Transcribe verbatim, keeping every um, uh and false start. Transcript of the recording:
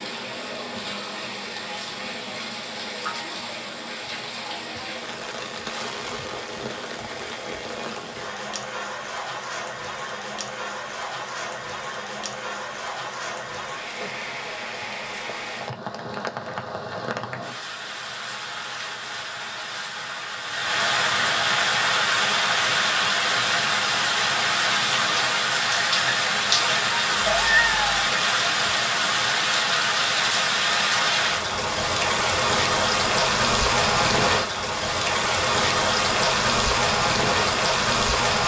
(no speech)